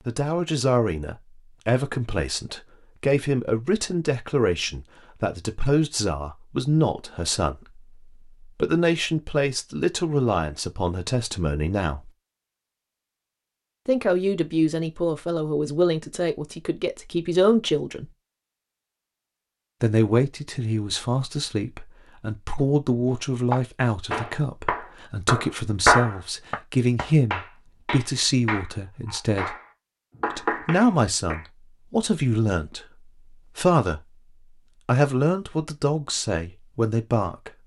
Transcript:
The Dowager Tsarina, ever complacent, gave him a written declaration that the deposed Tsar was not her son. But the nation placed little reliance upon her testimony now. Think how you'd abuse any poor fellow who was willing to take what he could get to keep his own children. Then they waited till he was fast asleep and poured the water of life out of the cup and took it for themselves, giving him bitter seawater instead. Now, my son, what have you learnt? Father, I have learnt what the dogs say when they bark.